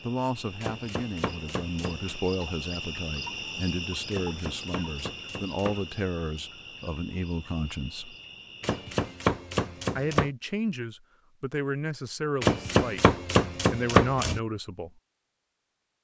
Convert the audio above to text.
The loss of half a guinea would have done more to spoil his appetite and to disturb his slumbers than all the terrors of an evil conscience. I had made changes, but they were necessarily slight, and they were not noticeable.